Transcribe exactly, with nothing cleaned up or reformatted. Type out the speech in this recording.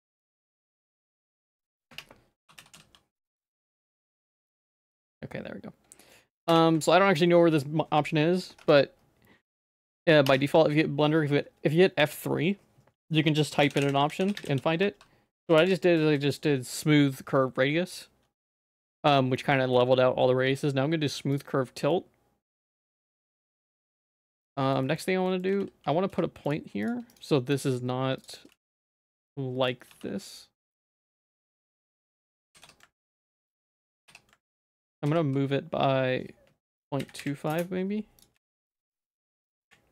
Okay, there we go. Um, so I don't actually know where this option is, but uh, by default, if you hit Blender, if you hit, if you hit F three, you can just type in an option and find it. So what I just did is I just did smooth curve radius, um, which kind of leveled out all the radiuses. Now I'm going to do smooth curve tilt. Um, next thing I want to do, I want to put a point here, so this is not like this. I'm going to move it by zero point two five maybe.